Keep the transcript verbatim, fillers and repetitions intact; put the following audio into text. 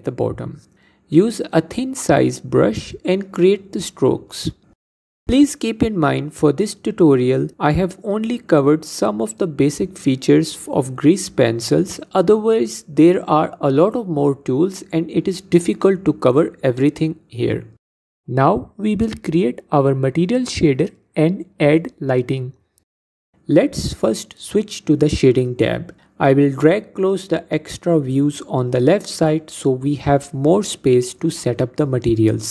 at the bottom. Use a thin size brush and create the strokes. Please keep in mind, for this tutorial I have only covered some of the basic features of grease pencils, otherwise there are a lot of more tools and it is difficult to cover everything here. Now we will create our material shader and add lighting. Let's first switch to the shading tab. I will drag close the extra views on the left side so we have more space to set up the materials.